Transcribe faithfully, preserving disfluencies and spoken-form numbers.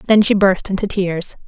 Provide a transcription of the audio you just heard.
Then she burst into tears.